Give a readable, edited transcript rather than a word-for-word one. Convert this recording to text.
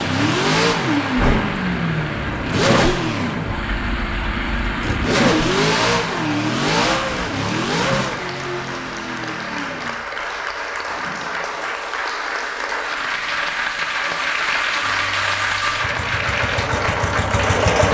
(no speech)